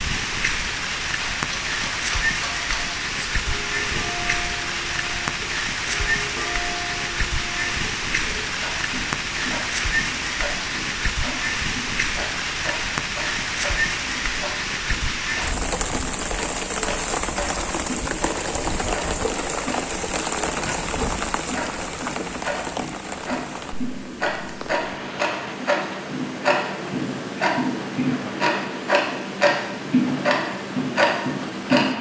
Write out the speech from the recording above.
(no speech)